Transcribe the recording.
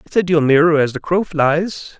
Set your mirror as the crow flies.